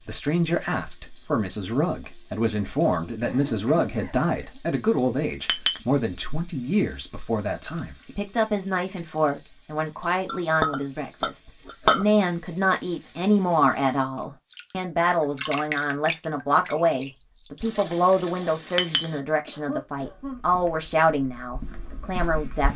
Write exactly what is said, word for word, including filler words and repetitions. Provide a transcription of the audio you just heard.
The stranger asked for Missus Rugg, and was informed that Missus Rugg had died at a good old age, more than twenty years before that time. He picked up his knife and fork and went quietly on with his breakfast. But Nan could not eat any more at all. A hand battle was going on less than a block away. The people below the window surged in the direction of the fight. All were shouting now. The clamor was deafening.